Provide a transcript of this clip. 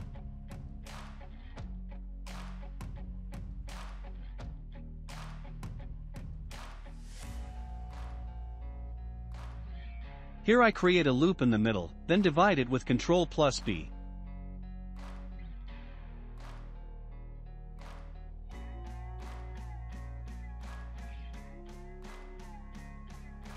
Here I create a loop in the middle, then divide it with Ctrl+B.